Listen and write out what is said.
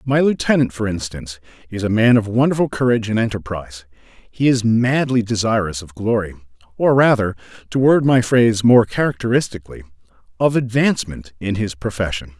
My lieutenant, for instance, is a man of wonderful courage and enterprise. He is madly desirous of glory, or rather, to word my phrase more characteristically, of advancement in his profession.